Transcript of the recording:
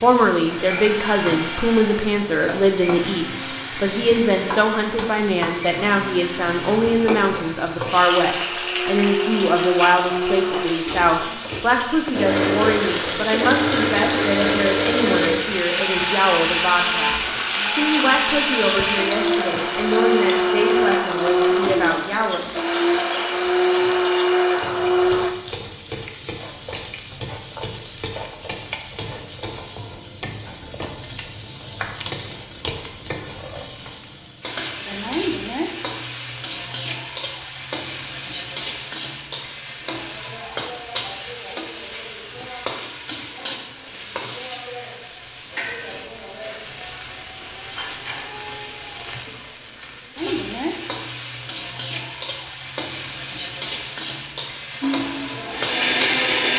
Formerly, their big cousin, Puma the Panther, lived in the east, but he has been so hunted by man that now he is found only in the mountains of the far west, and in a few of the wildest places in the south. Black Pussy doesn't worry me, but I must confess that if there is anyone to fear, it is Yowl the Bobcat. Seeing Black Pussy over here yesterday, and knowing that today's lesson was to be about Yowl,